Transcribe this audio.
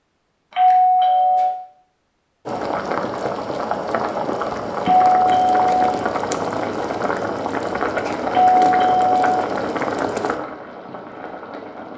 (no speech)